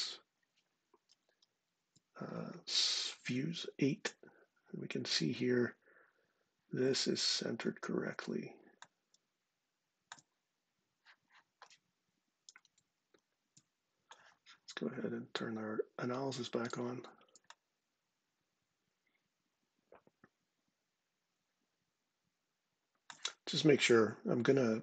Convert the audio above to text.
Fuse 8. We can see here this is centered correctly. Let's go ahead and turn our analysis back on. Just make sure. I'm going to